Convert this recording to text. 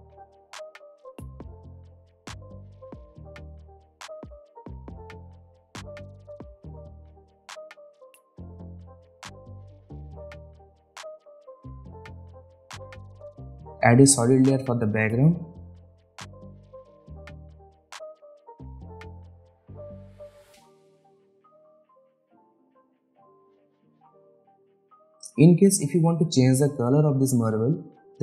Add a solid layer for the background. In case if you want to change the color of this marble,